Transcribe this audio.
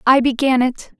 I began it.